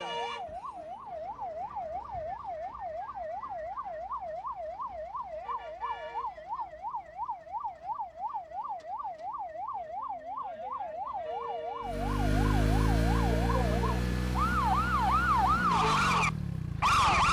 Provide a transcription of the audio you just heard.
(no speech)